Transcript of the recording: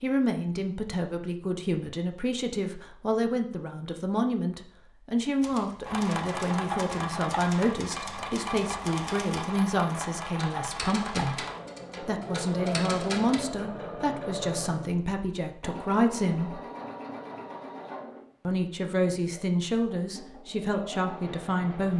He remained imperturbably good-humoured and appreciative while they went the round of the monument, and she remarked only that when he thought himself unnoticed, his face grew grave and his answers came less promptly. That wasn't any horrible monster, that was just something Pappy Jack took rides in. On each of Rosie's thin shoulders, she felt sharply defined bones